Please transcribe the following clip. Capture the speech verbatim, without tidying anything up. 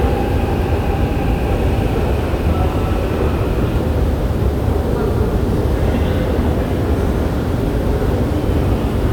(no speech)